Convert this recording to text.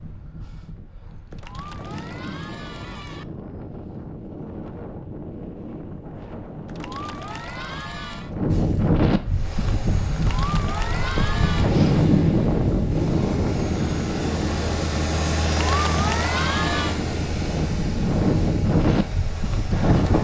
(no speech)